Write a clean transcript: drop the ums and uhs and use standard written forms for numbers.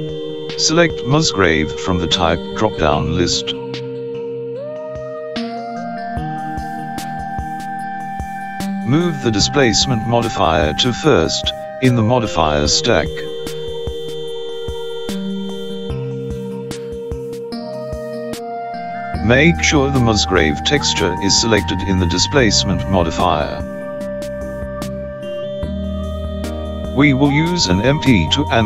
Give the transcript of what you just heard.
Select Musgrave from the Type drop-down list. Move the displacement modifier to first in the modifiers stack. Make sure the Musgrave texture is selected in the displacement modifier. We will use an MP to